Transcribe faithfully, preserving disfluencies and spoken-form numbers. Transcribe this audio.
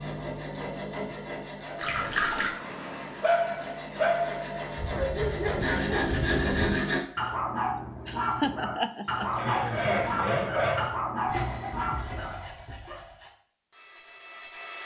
(no speech)